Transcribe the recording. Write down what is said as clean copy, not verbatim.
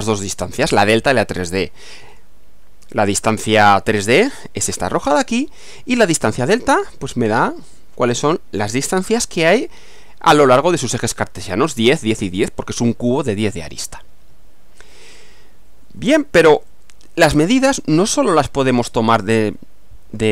dos distancias, la delta y la 3D. La distancia 3D es esta roja de aquí, y la distancia delta pues me da cuáles son las distancias que hay a lo largo de sus ejes cartesianos, 10, 10 y 10, porque es un cubo de 10 de arista. Bien, pero las medidas no solo las podemos tomar de